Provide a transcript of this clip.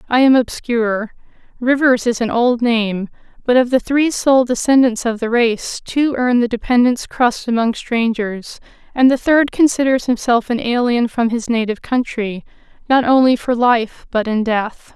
I am obscure. Rivers is an old name, but of the 3 sole descendants of the race, 2 earn the dependent's crust among strangers, and the 3rd considers himself an alien from his native country, not only for life but in death.